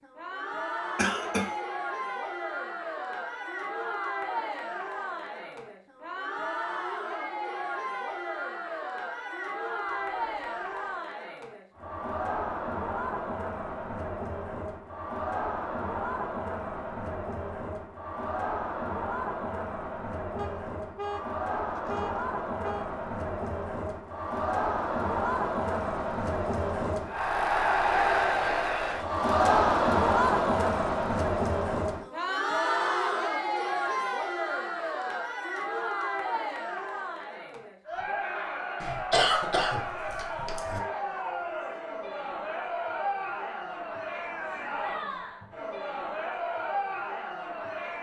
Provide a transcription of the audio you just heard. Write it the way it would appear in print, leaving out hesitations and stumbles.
(no speech)